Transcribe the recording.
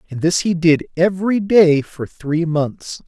and this he did every day for 3 months.